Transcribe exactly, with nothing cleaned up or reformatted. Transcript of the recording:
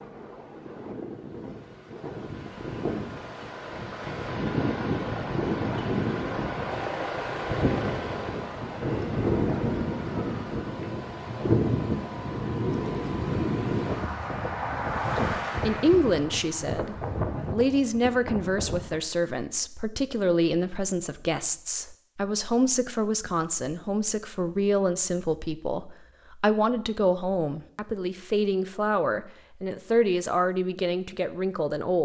In England, she said, ladies never converse with their servants, particularly in the presence of guests. I was homesick for Wisconsin, homesick for real and simple people. I wanted to go home. Rapidly fading flower, and at thirty is already beginning to get wrinkled and old.